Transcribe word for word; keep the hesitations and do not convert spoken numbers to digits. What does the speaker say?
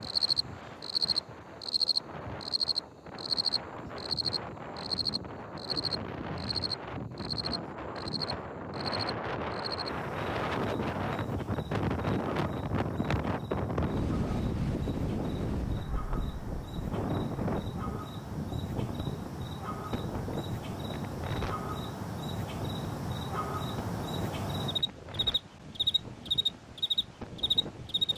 (no speech)